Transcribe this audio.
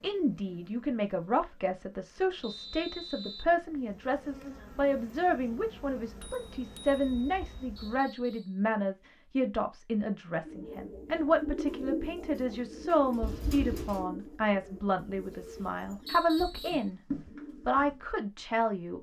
Indeed, you can make a rough guess at the social status of the person he addresses by observing which one of his 27 nicely graduated manners he adopts in addressing him. "And what particular painter does your soul most feed upon?" I asked bluntly with a smile. "Have a look in." But I could tell you